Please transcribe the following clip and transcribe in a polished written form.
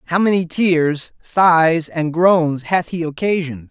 How many tears, sighs, and groans hath he occasioned?